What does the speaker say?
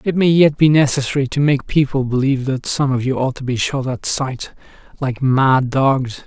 It may yet be necessary to make people believe that some of you ought to be shot at sight, like mad dogs.